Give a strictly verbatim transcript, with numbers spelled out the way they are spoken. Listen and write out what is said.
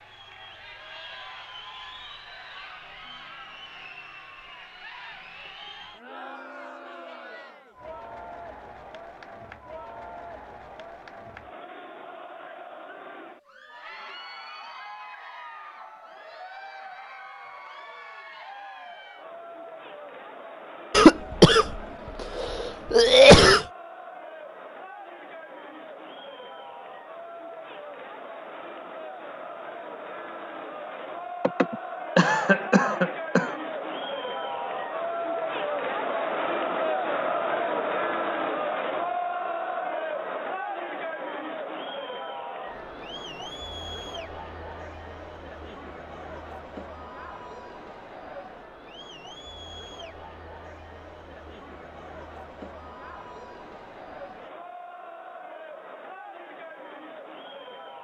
(no speech)